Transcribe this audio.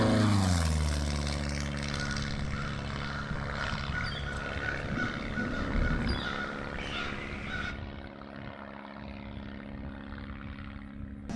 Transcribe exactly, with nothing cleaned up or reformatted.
(no speech)